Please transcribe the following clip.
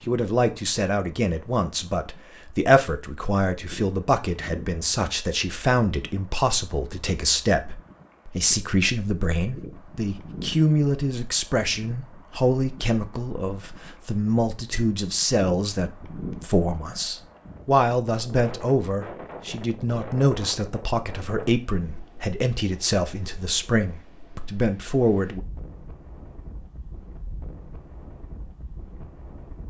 He would have liked to set out again at once, but the effort required to fill the bucket had been such that she found it impossible to take a step. A secretion of the brain? The cumulative expression, wholly chemical, of the multitudes of cells that form us? While thus bent over, she did not notice that the pocket of her apron had emptied itself into the spring. She bent forward